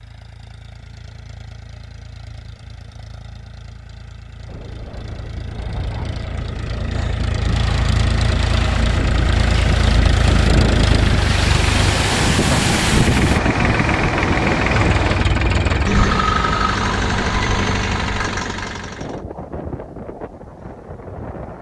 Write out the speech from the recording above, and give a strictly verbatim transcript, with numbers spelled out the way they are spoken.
(no speech)